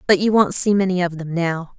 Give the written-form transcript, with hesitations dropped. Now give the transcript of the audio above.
but you won't see many of them now.